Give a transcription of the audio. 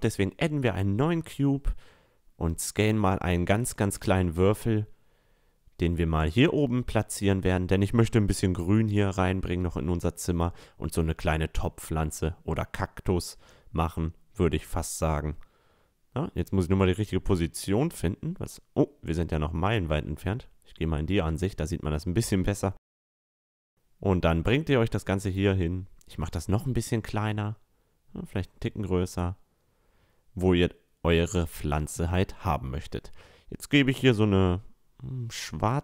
Deswegen adden wir einen neuen Cube und scannen mal einen ganz, ganz kleinen Würfel, den wir mal hier oben platzieren werden, denn ich möchte ein bisschen Grün hier reinbringen, noch in unser Zimmer, und so eine kleine Topfpflanze oder Kaktus machen, würde ich fast sagen. Ja, jetzt muss ich nur mal die richtige Position finden. Oh, wir sind ja noch meilenweit entfernt. Ich gehe mal in die Ansicht, da sieht man das ein bisschen besser. Und dann bringt ihr euch das Ganze hier hin. Ich mache das noch ein bisschen kleiner, ja, vielleicht einen Ticken größer, wo ihr eure Pflanze halt haben möchtet. Jetzt gebe ich hier so eine schwarze